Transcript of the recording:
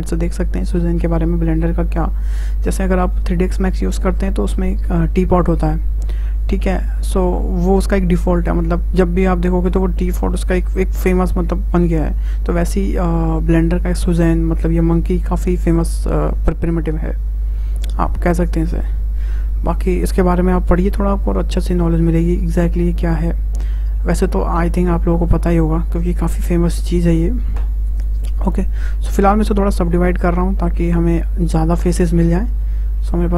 तो देख सकते हैं सुजन के बारे में ब्लेंडर का क्या, जैसे अगर आप 3ds Max यूज़ करते हैं तो उसमें एक टी पॉट होता है, ठीक है। सो वो उसका एक डिफ़ॉल्ट है, मतलब जब भी आप देखोगे तो वो टी-पॉट उसका एक फेमस मतलब बन गया है। तो वैसे ही ब्लेंडर का सुजन मतलब ये मंकी काफ़ी फेमस प्रिमिटिव है, आप कह सकते हैं इसे। बाकी इसके बारे में आप पढ़िए थोड़ा, और अच्छा से नॉलेज मिलेगी एग्जैक्टली ये क्या है। वैसे तो आई थिंक आप लोगों को पता ही होगा क्योंकि काफ़ी फेमस चीज़ है ये। ओके, सो फिलहाल मैं इसे थोड़ा सब डिवाइड कर रहा हूँ ताकि हमें ज़्यादा फेसेस मिल जाएँ। सो मेरे पास